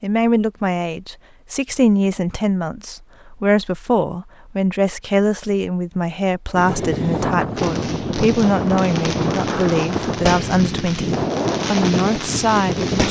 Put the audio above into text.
It made me look my age, 16 years and 10 months, whereas before, when dressed carelessly and with my hair plastered in a tight coil, people not knowing me would not believe that I was under 20. On the north side of